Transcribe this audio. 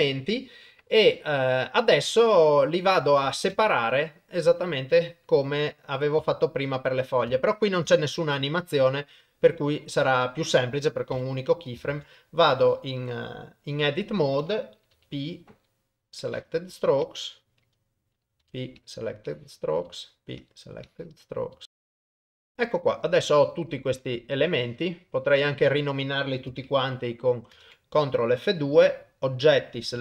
e adesso li vado a separare esattamente come avevo fatto prima per le foglie, però qui non c'è nessuna animazione, per cui sarà più semplice, perché con un unico keyframe vado in edit mode, P selected strokes, P selected strokes, P selected strokes. Ecco qua, adesso ho tutti questi elementi, potrei anche rinominarli tutti quanti con CTRL F2, oggetti